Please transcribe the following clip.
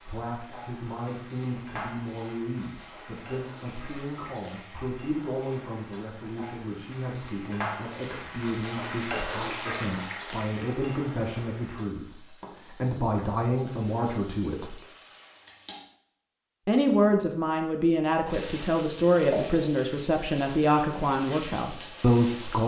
Flask, his mind seemed to be more relieved, but this appearing calm proceeded only from the resolution which he had taken that expiating his past offense by an open confession of the truth, and by dying a martyr to it. Any words of mine would be inadequate to tell the story of the prisoner's reception at the Occoquan workhouse. Those